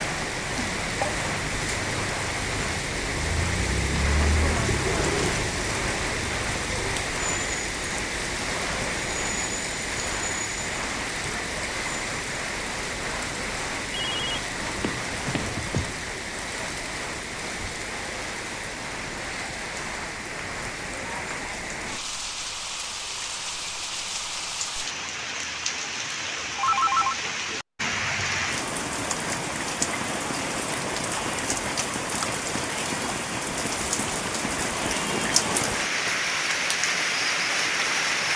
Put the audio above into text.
(no speech)